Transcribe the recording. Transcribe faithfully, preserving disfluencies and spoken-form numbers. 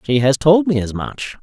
She has told me as much.